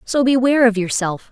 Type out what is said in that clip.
So beware of yourself.